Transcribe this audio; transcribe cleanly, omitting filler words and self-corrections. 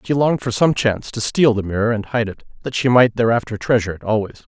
He longed for some chance to steal the mirror and hide it, that she might thereafter treasure it always.